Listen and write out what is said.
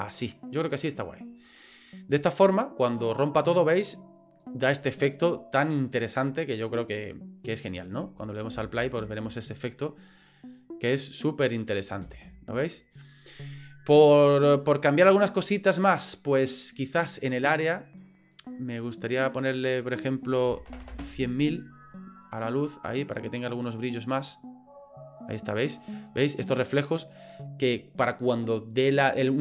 Así, yo creo que así está guay. De esta forma, cuando rompa todo, ¿veis? Da este efecto tan interesante que yo creo que es genial, ¿no? Cuando le demos al play, pues veremos ese efecto que es súper interesante, ¿lo veis? Por cambiar algunas cositas más, pues quizás en el área me gustaría ponerle, por ejemplo, 100.000 a la luz ahí para que tenga algunos brillos más. Ahí está, ¿veis? ¿Veis? Estos reflejos que para cuando dé